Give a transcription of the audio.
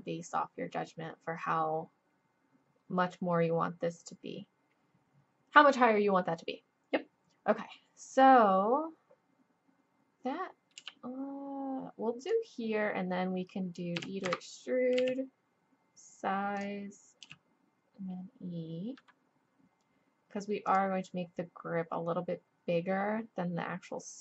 based off your judgment for how much more you want this to be. How much higher you want that to be. Yep. Okay. So that we'll do here, and then we can do E to extrude, size, and then E, because we are going to make the grip a little bit bigger than the actual